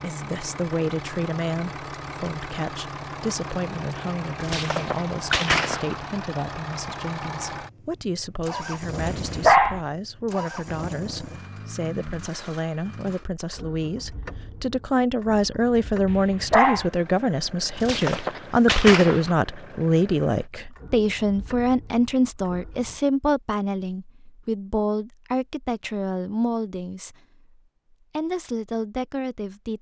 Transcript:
Is this the way to treat a man? Foamed Ketch. Disappointment and hunger driving him almost into the state hinted at by Mrs. Jenkins. What do you suppose would be Her Majesty's surprise were one of her daughters, say the Princess Helena or the Princess Louise, to decline to rise early for their morning studies with their governess, Miss Hildyard, on the plea that it was not ladylike? Station for an entrance door is simple paneling with bold architectural moldings and as little decorative detail